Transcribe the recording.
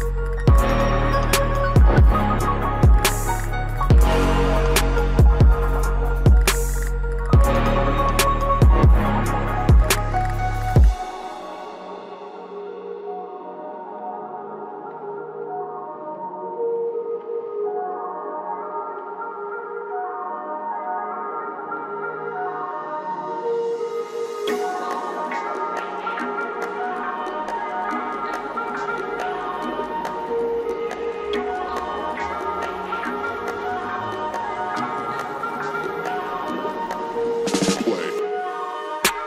(no speech)